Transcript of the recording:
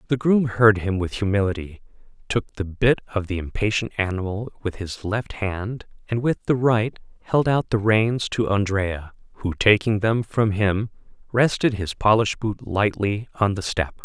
The groom heard him with humility, took the bit of the impatient animal with his left hand, and with the right held out the reins to Andrea, who, taking them from him, rested his polished boot lightly on the step.